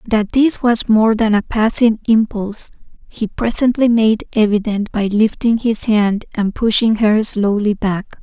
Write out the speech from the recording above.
That this was more than a passing impulse, he presently made evident by lifting his hand and pushing her slowly back.